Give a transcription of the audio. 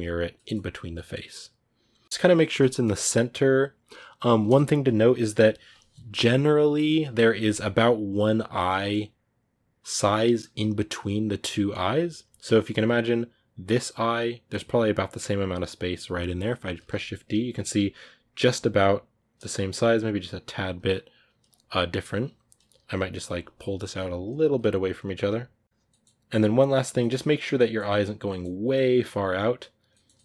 mirror it in between the face. Just kind of make sure it's in the center. One thing to note is that generally there is about one eye size in between the two eyes. So if you can imagine this eye, there's probably about the same amount of space right in there. If I press Shift D, you can see just about the same size, maybe just a tad bit different. I might just like pull this out a little bit away from each other. And then one last thing, just make sure that your eye isn't going way far out.